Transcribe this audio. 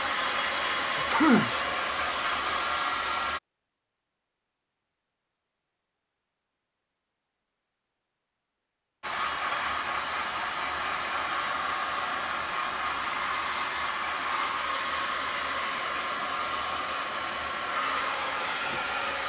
(no speech)